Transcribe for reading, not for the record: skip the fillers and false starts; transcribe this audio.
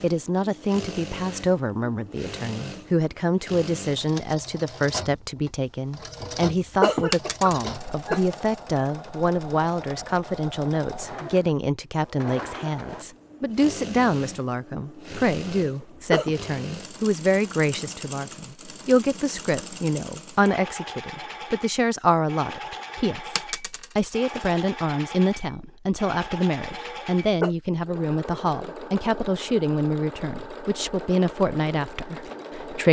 "It is not a thing to be passed over," murmured the attorney, who had come to a decision as to the first step to be taken, and he thought with a qualm of the effect of one of Wilder's confidential notes getting into Captain Lake's hands. "But do sit down, Mr. Larkham. Pray do," said the attorney, who was very gracious to Larkham. "You'll get the script, you know, unexecuted, but the shares are allotted. P.S. I stay at the Brandon Arms in the town until after the marriage, and then you can have a room at the Hall and capital shooting when we return, which will be in a fortnight after.